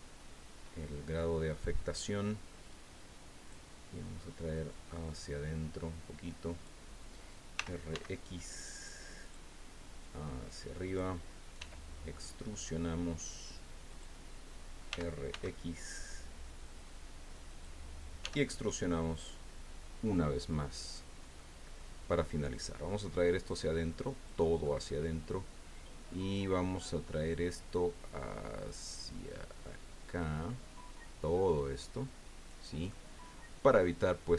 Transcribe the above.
el grado de afectación y vamos a traer hacia adentro un poquito, RX hacia arriba, extrusionamos, RX y extrusionamos una vez más para finalizar. Vamos a traer esto hacia adentro, todo hacia adentro, y vamos a traer esto hacia acá, todo esto, ¿sí? Para evitar pues